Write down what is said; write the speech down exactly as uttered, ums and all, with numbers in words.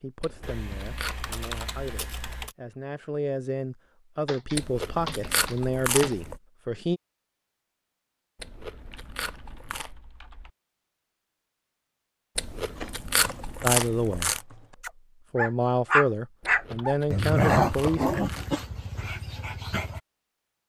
he puts them there when they are idle, as naturally as in other people's pockets when they are busy, for he side of the way for a mile further, and then encountered the policeman.